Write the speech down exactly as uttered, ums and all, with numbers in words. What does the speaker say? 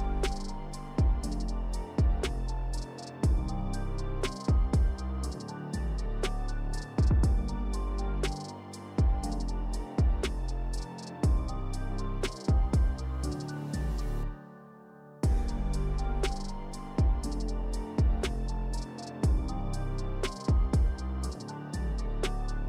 (no speech)